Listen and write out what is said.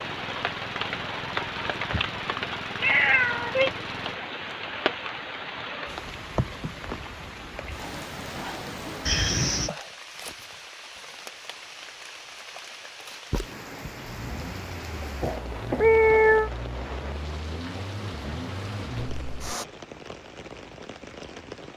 (no speech)